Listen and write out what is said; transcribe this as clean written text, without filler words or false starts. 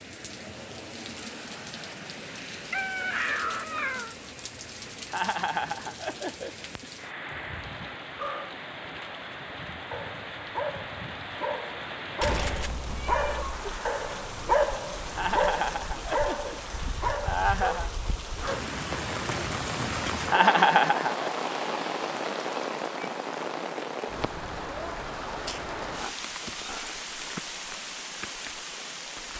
(no speech)